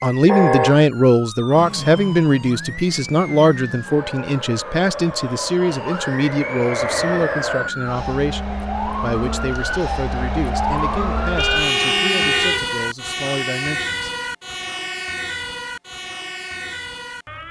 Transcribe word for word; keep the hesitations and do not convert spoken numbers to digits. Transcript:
On leaving the giant rolls, the rocks, having been reduced to pieces not larger than fourteen inches, passed into the series of intermediate rolls of similar construction and operation, by which they were still further reduced, and again passed on to three other sets of rolls of smaller dimensions.